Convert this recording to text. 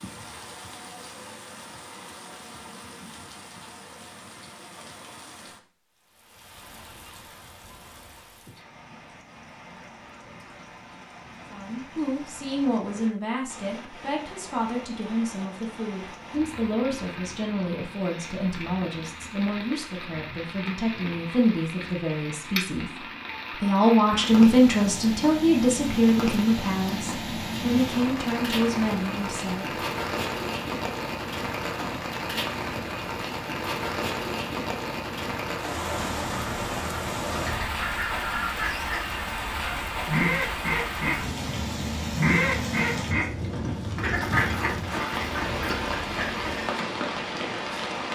Who, seeing what was in the basket, begged his father to give him some of the food. Hence the lower surface generally affords to entomologists the more useful character for detecting the affinities of the various species. They all watched him with interest until he had disappeared within the palace. When the king turned to his men and said,